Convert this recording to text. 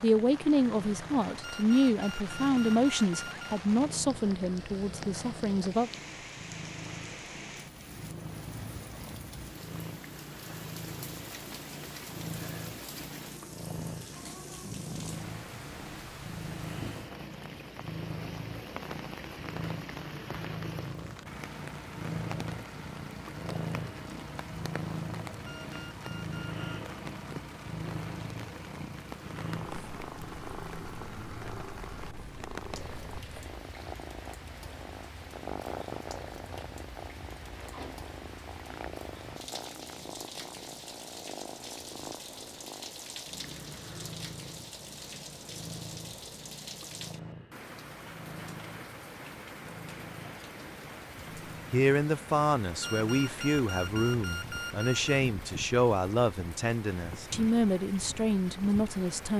The awakening of his heart to new and profound emotions had not softened him towards the sufferings of others. Here in the farness where we few have room, unashamed to show our love and tenderness, she murmured in strained, monotonous tones.